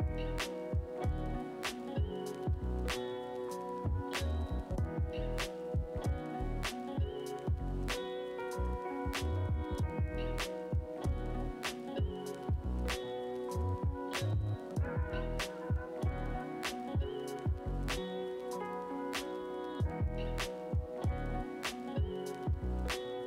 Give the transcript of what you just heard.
(no speech)